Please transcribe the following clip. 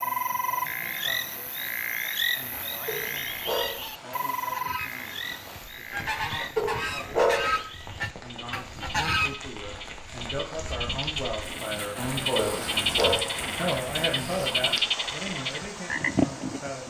Built up our own wealth by our own toil. Oh, I hadn't thought of that. But anyway, they take